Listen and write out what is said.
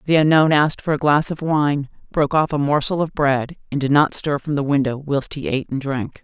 The unknown asked for a glass of wine, broke off a morsel of bread, and did not stir from the window whilst he ate and drank.